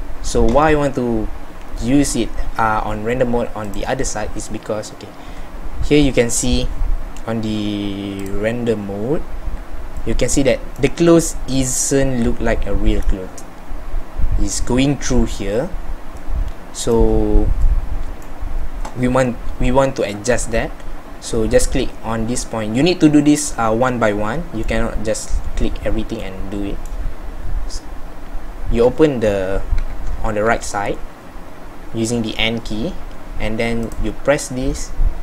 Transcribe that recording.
So why I want to use it on render mode on the other side is because, okay, here you can see on the render mode, you can see that the clothes isn't look like a real cloth. It's going through here, so we want to adjust that. So just click on this point. You need to do this one by one. You cannot just click everything and do it. So you open on the right side using the N key, and then you press this,